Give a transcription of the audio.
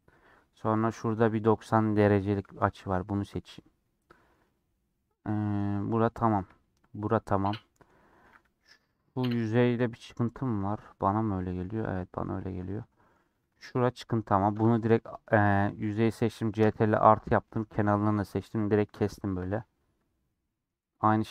Sonra şurada bir 90 derecelik açı var. Bunu seçeyim. Bura tamam. Bura tamam. Bu yüzeyde bir çıkıntım var. Bana mı öyle geliyor? Evet, bana öyle geliyor. Şura çıkıntı ama bunu direkt yüzeyi seçtim. CTRL artı yaptım. Kenarlarını da seçtim. Direkt kestim böyle. Aynı